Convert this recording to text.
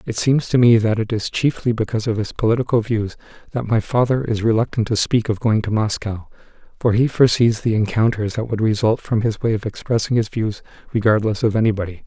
It seems to me that it is chiefly because of his political views that my father is reluctant to speak of going to Moscow, for he foresees the encounters that would result from his way of expressing his views regardless of anybody.